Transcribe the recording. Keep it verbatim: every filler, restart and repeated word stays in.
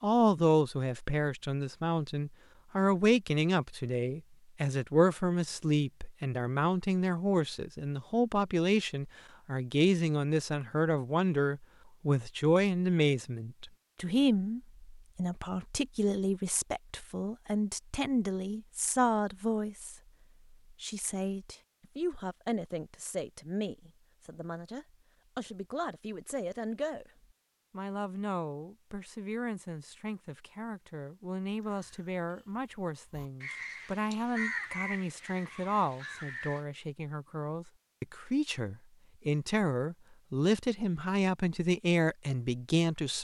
all those who have perished on this mountain are awakening up today, as it were from a sleep, and are mounting their horses, and the whole population are gazing on this unheard-of wonder with joy and amazement. To him, in a particularly respectful and tenderly sad voice, she said, "If you have anything to say to me," said the manager, "I should be glad if you would say it and go." "My love, no. Perseverance and strength of character will enable us to bear much worse things. But I haven't got any strength at all," said Dora, shaking her curls. The creature, in terror, lifted him high up into the air and began to